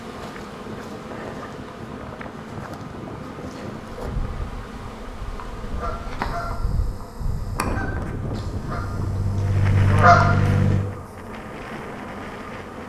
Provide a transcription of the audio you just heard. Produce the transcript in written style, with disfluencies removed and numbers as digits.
(no speech)